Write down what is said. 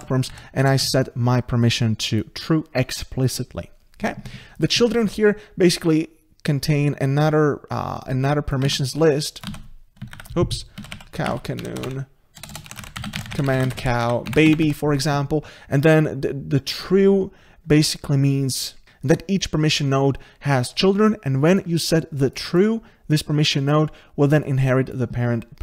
platforms, and I set my permission to true explicitly. Okay, the children here basically contain another permissions list. Oops, cow canoon, command cow baby, for example, and then the true basically means that each permission node has children, and when you set the true, this permission node will then inherit the parent